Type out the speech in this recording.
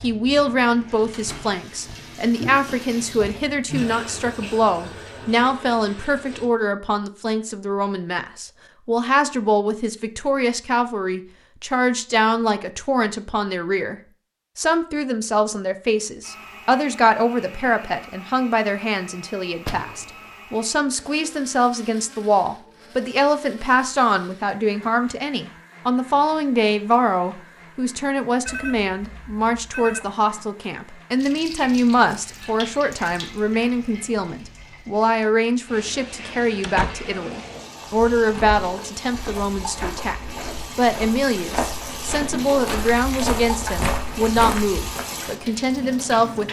He wheeled round both his flanks, and the Africans who had hitherto not struck a blow now fell in perfect order upon the flanks of the Roman mass, while Hasdrubal with his victorious cavalry charged down like a torrent upon their rear. Some threw themselves on their faces, others got over the parapet and hung by their hands until he had passed, while some squeezed themselves against the wall, but the elephant passed on without doing harm to any. On the following day, Varro, whose turn it was to command, marched towards the hostile camp. In the meantime you must, for a short time, remain in concealment, while I arrange for a ship to carry you back to Italy. Order of battle to tempt the Romans to attack. But Aemilius, sensible that the ground was against him, would not move, but contented himself with